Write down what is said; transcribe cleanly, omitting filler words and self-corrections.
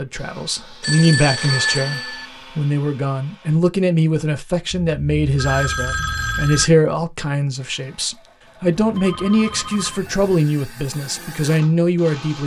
travels, leaning back in his chair when they were gone and looking at me with an affection that made his eyes red and his hair all kinds of shapes. I don't make any excuse for troubling you with business because I know you are deeply